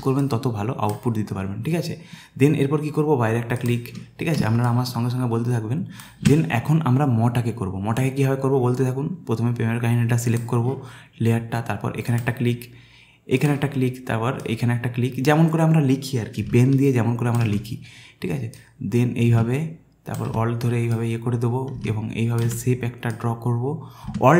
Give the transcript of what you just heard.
করবেন তত ভালো আউটপুট দিতে পারবেন, ঠিক আছে। দেন এরপর কী করবো, বাইরে একটা ক্লিক, ঠিক আছে। আপনারা আমার সঙ্গে সঙ্গে বলতে থাকবেন। দেন এখন আমরা মটাকে করব। মটাকে কীভাবে করবো বলতে থাকুন। প্রথমে প্রেমের কাহিনীটা সিলেক্ট করব, লেয়ারটা, তারপর এখানে একটা ক্লিক, এখানে একটা ক্লিক, তারপর এখানে একটা ক্লিক, যেমন করে আমরা লিখি আর কি, পেন দিয়ে যেমন করে আমরা লিখি, ঠিক আছে। দেন এইভাবে, তারপর অল্ট ধরে এইভাবে ইয়ে করে দেবো এবং এইভাবে শেপ একটা ড্র করব।